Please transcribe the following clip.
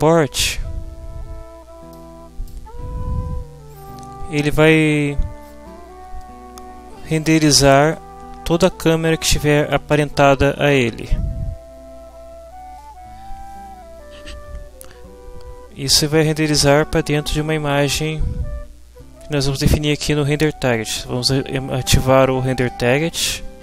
Port, ele vai renderizar toda a câmera que estiver aparentada a ele. Isso vai renderizar para dentro de uma imagem que nós vamos definir aqui no Render Target. Vamos ativar o Render Target.